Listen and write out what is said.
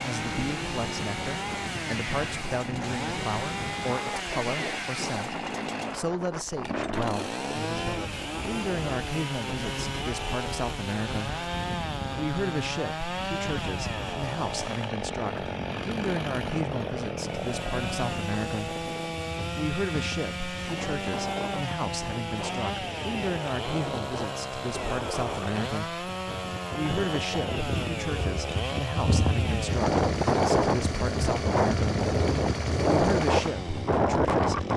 as the bee collects nectar and departs without injuring the flower, or its color, or scent, so let a sage dwell in his village. Even during our occasional visits to this part of South America, we heard of a ship, 2 churches, and a house having been struck. Even during our occasional visits to this part of South America, we heard of a ship, 2 churches, and a house having been struck. Even during our occasional visits to this part of South America, we heard of a ship, 2 churches, and a house having been struck. To this part of South America, we heard of a ship, 2 churches,